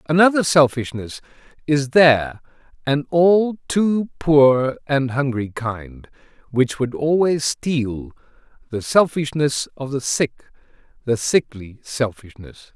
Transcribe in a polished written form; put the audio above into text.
Another selfishness is there, an all too poor and hungry kind, which would always steal, the selfishness of the sick, the sickly selfishness.